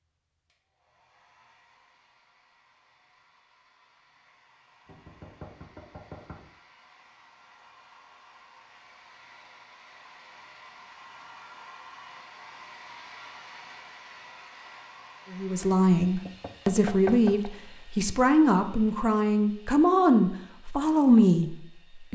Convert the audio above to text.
He was lying. As if relieved, he sprang up and crying, "Come on, follow me!"